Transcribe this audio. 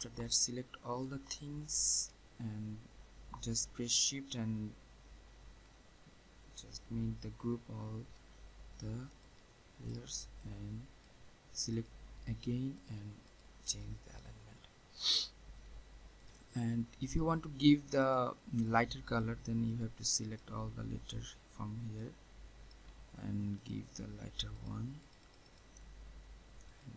After that, select all the things and just press shift and just make the group all the layers and select again and change the alignment. And if you want to give the lighter color, then you have to select all the letters from here and give the lighter one and